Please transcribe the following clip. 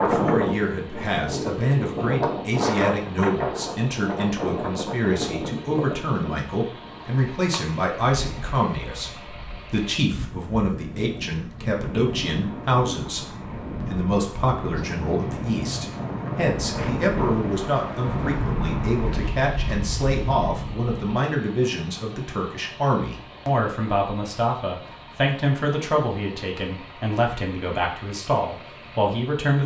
Before a year had passed, a band of great Asiatic nobles entered into a conspiracy to overturn Michael and replace him by Isaac Comnenus, the chief of one of the ancient Cappadocian houses, and the most popular general of the East. Hence, the emperor was not unfrequently able to catch and slay off one of the minor divisions of the Turkish army. Or from Baba Mustapha thanked him for the trouble he had taken and left him to go back to his stall, while he returned to